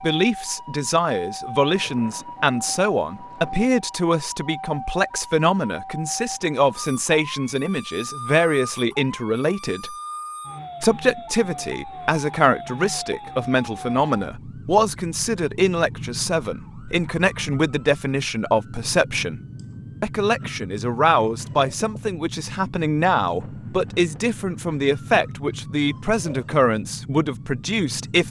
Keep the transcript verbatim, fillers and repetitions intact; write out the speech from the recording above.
Beliefs, desires, volitions, and so on, appeared to us to be complex phenomena consisting of sensations and images variously interrelated. Subjectivity, as a characteristic of mental phenomena, was considered in Lecture seven, in connection with the definition of perception. Recollection is aroused by something which is happening now, but is different from the effect which the present occurrence would have produced if